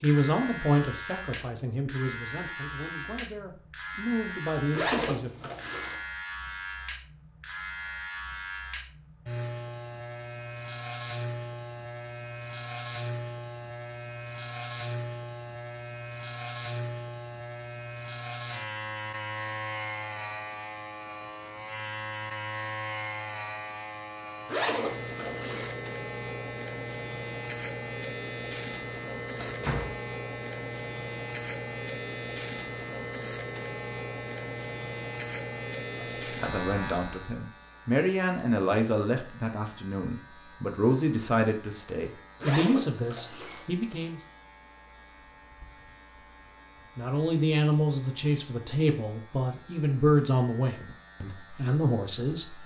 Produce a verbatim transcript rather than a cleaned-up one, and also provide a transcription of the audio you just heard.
He was on the point of sacrificing him to his resentment when Guinevere, moved by the entreaties of As I went down to him, Marianne and Eliza left that afternoon, but Rosie decided to stay. In the use of this, he became not only the animals of the chase for the table, but even birds on the wing, and the horses,